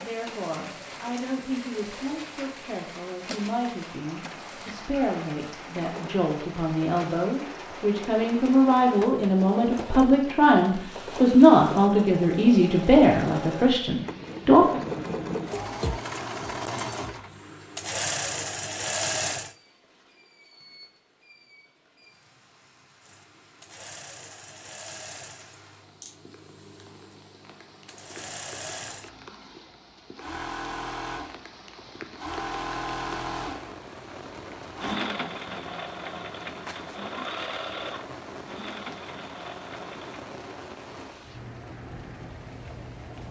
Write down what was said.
Therefore I don't think he was quite so careful as he might have been to spare Kate that jolt upon the elbow, which, coming from a rival in a moment of public triumph, was not altogether easy to bear like a Christian.